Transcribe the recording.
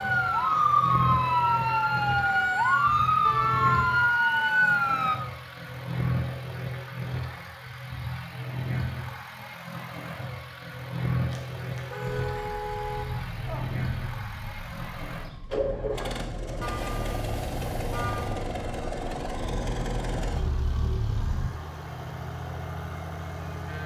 (no speech)